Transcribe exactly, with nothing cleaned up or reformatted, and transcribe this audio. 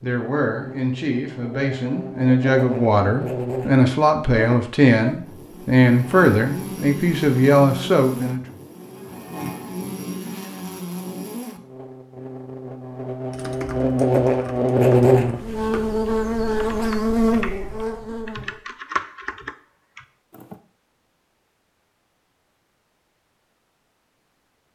There were, in chief, a basin and a jug of water, and a slop pail of tin, and, further, a piece of yellow soap in a